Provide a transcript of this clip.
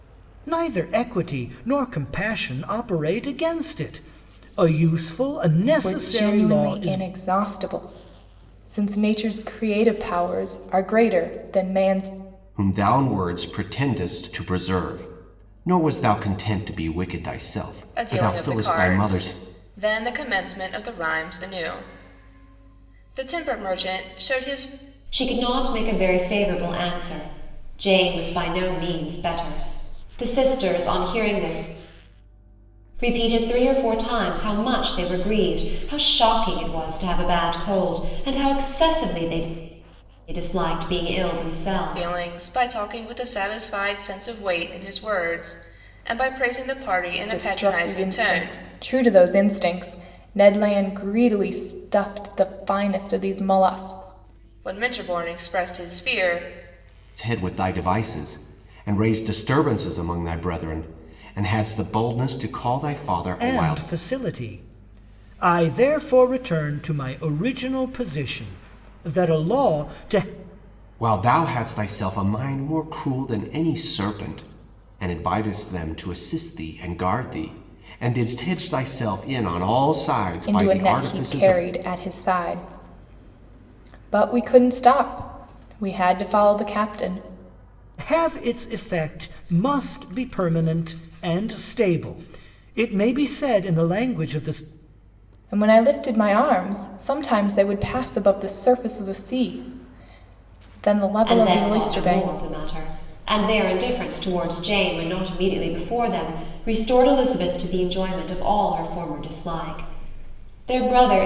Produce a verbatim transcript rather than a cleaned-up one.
Neither equity nor compassion operate against it. A useful, a necessary law is inexhaustible, since nature's creative powers are greater than man's, whom thou in words pretendest to preserve. Nor wast thou content to be wicked thyself, but thou fillest thy mother's. Then the commencement of the rhymes anew. The timber merchant showed his. She could not make a very favorable answer. Jane was by no means better. The sisters, on hearing this, repeated three or four times how much they were grieved, how shocking it was to have a bad cold, and how excessively they, they disliked being ill themselves. Feelings by talking with a satisfied sense of weight in his words, and by praising the party in a patronizing tone. True to those instincts, Ned Land greedily stuffed the finest of these mollusks. When Winterbourne expressed his fear, head with thy devices, and raised disturbances among thy brethren, and hadst the boldness to call thy father a wild facility. I therefore return to my original position, that a law to... While thou hadst thyself a mind more cruel than any serpent, and advidest them to assist thee and guard thee, and didst hedge thyself in on all sides by the artifices he carried of... at his side. But we couldn't stop. We had to follow the captain. Have its effect must be permanent and stable. It may be said in the language of the... And when I lifted my arms, sometimes they would pass above the surface of the sea. Then the level and of the oyster bank. Of the matter, and their indifference towards Jane when not immediately before them, restored Elizabeth to the enjoyment of all her former dislike. Their brother